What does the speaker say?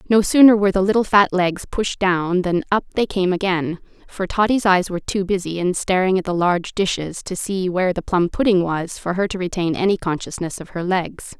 No sooner were the little fat legs pushed down than up they came again, for Totty's eyes were too busy in staring at the large dishes to see where the plum pudding was for her to retain any consciousness of her legs.